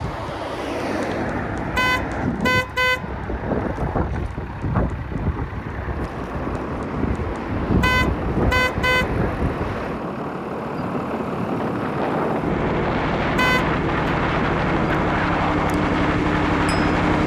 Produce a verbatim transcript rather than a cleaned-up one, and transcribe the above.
(no speech)